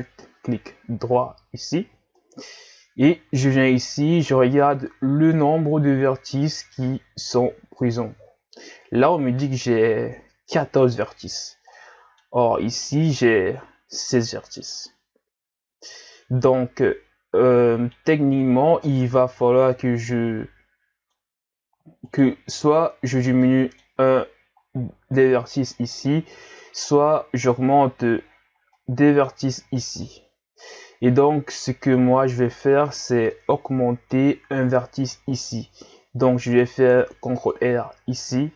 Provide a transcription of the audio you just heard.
clic droit ici. Et je viens ici, je regarde le nombre de vertices qui sont présents. Là, on me dit que j'ai 14 vertices. Or, ici, j'ai 16 vertices. Donc, techniquement, il va falloir que soit je diminue un des vertices ici, soit j'augmente des vertices ici. Et donc, ce que moi je vais faire, c'est augmenter un vertice ici. Donc, je vais faire CTRL R ici